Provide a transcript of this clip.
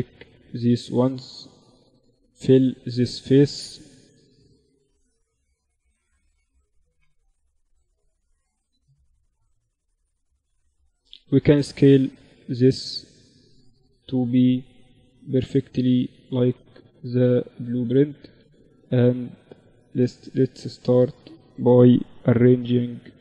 these ones, fill this face, we can scale this to be perfectly like the blueprint, and let's start by arranging